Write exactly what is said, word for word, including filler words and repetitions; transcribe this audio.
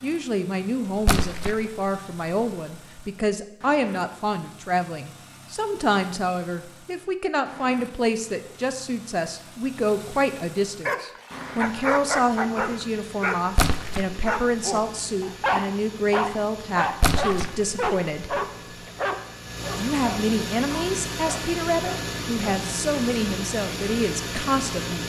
Usually my new home isn't very far from my old one because I am not fond of traveling. Sometimes, however, if we cannot find a place that just suits us, we go quite a distance. When Carol saw him with his uniform off, in a pepper and salt suit and a new gray felt hat, she was disappointed. "Do you have many enemies?" asked Peter Rabbit, who had so many himself that he is constantly